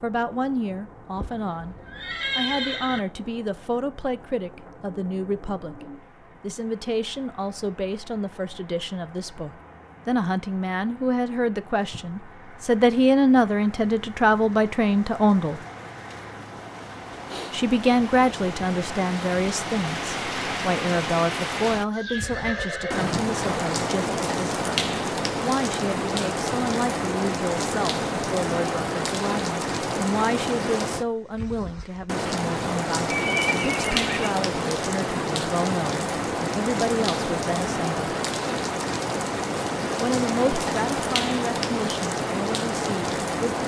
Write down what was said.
For about 1 year, off and on, I had the honor to be the photoplay critic of the New Republic. This invitation also based on the first edition of this book. Then a hunting man who had heard the question said that he and another intended to travel by train to Ondel. She began gradually to understand various things. Why Arabella Trefoil had been so anxious to come to Mistletoe just at this time. Why she had behaved so unlike her usual self before Lord Rufford's arrival, and why she had been so unwilling to have Mr. Morton about her. The big spirituality of dinner time was well known, and everybody else was then assembled. One of the most gratifying recognitions I ever received was the